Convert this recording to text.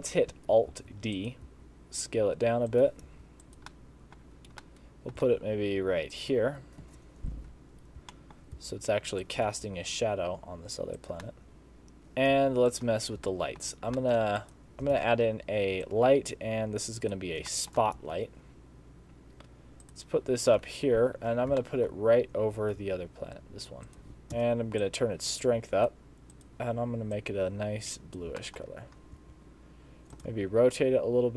Let's hit Alt-D, scale it down a bit. We'll put it maybe right here, so it's actually casting a shadow on this other planet. And let's mess with the lights. I'm gonna add in a light, and this is gonna be a spotlight. Let's put this up here, and I'm gonna put it right over the other planet, this one. And I'm gonna turn its strength up, and I'm gonna make it a nice bluish color. Maybe rotate it a little bit.